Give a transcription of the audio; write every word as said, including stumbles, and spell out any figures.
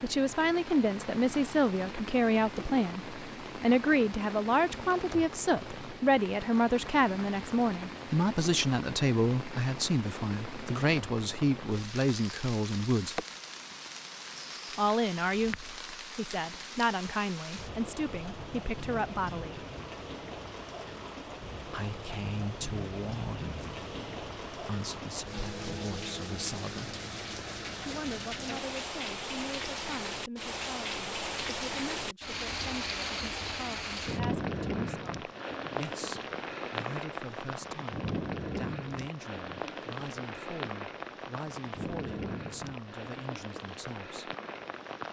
but she was finally convinced that Missy Sylvia could carry out the plan, and agreed to have a large quantity of soup ready at her mother's cabin the next morning. In my position at the table I had seen the fire. The grate was heaped with blazing coals and wood. "All in, are you?" he said, not unkindly, and stooping, he picked her up bodily. "I came to warn thee," answered the soft voice of the sergeant. She wondered what her mother would say if she knew of her promise to Missus Carleton to take a message to Fort Sumter if Missus Carleton should ask her to do so. Yes, I heard it for the first time, down in the engine room, rising and falling, rising and falling like the sounds of the engines themselves.